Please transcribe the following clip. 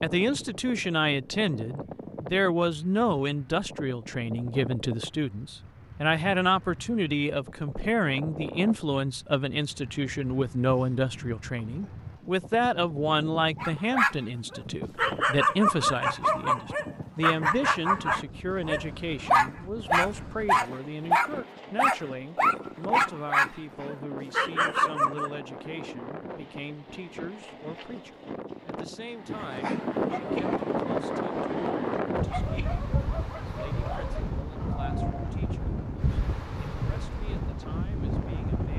At the institution I attended, there was no industrial training given to the students, and I had an opportunity of comparing the influence of an institution with no industrial training with that of one like the Hampton Institute that emphasizes the industry. The ambition to secure an education was most praiseworthy and encouraged. Naturally, most of our people who received some little education became teachers or preachers. At the same time, she kept a close touch to speak. Lady principal and classroom teacher impressed me at the time as being a man